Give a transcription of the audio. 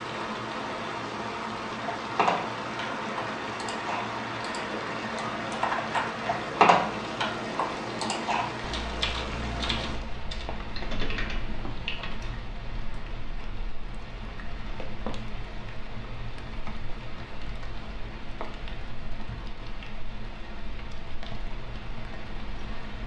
(no speech)